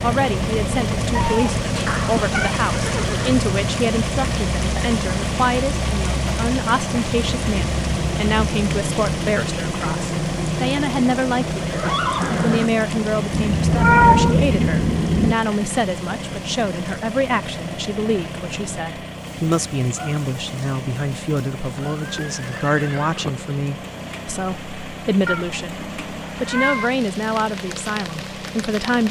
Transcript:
Already he had sent his 2 policemen over to the house, into which he had instructed them to enter in the quietest and most unostentatious manner, and now came to escort the barrister across. Diana had never liked Lydia. When the American girl became her stepmother, she hated her, and not only said as much, but showed in her every action that she believed what she said. He must be in his ambush now behind Fyodor Pavlovich's in the garden watching for me. So, admitted Lucian. But you know Vrain is now out of the asylum, and for the time